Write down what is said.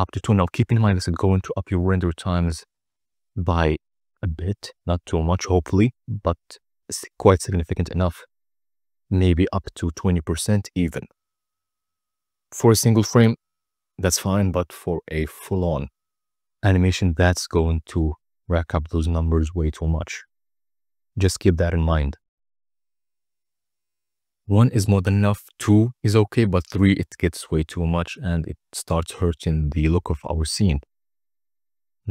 up to 2. Now keep in mind this is going to up your render times by a bit, not too much hopefully, but it's quite significant enough, maybe up to 20% even. For a single frame, that's fine, but for a full-on animation, that's going to rack up those numbers way too much. Just keep that in mind. 1 is more than enough, 2 is okay, but 3, it gets way too much and it starts hurting the look of our scene.